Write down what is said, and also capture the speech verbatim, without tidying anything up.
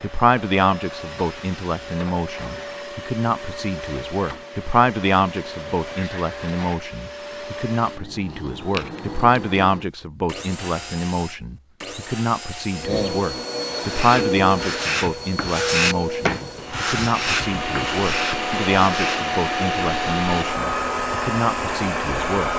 Deprived of the objects of both intellect and emotion, he could not proceed to his work. Deprived of the objects of both intellect and emotion, he could not proceed to his work. Deprived of the objects of both intellect and emotion, he could not proceed to his work. Deprived of the objects of both intellect and emotion, he could not proceed to his work. To the objects of both intellect and emotion, he could not proceed to his work.